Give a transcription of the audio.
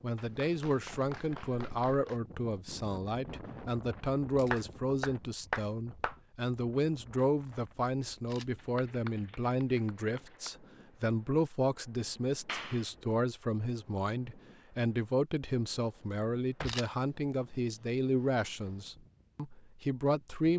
When the days were shrunken to an hour or two of sunlight, and the tundra was frozen to stone, and the winds drove the fine snow before them in blinding drifts, then Blue Fox dismissed his stores from his mind, and devoted himself merrily to the hunting of his daily rations. He brought 3